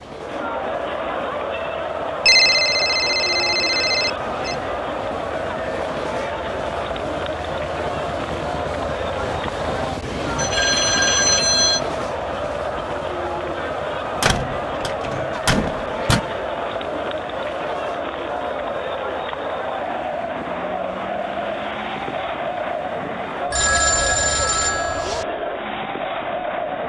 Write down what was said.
(no speech)